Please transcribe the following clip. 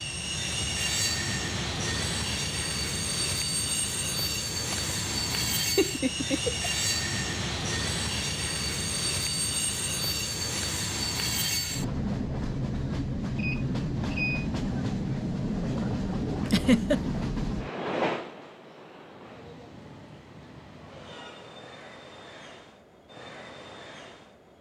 (no speech)